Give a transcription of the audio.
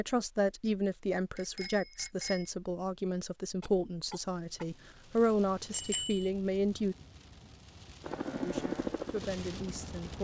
I trust that even if the Empress rejects the sensible arguments of this important society, her own artistic feeling may induce to bend an Eastern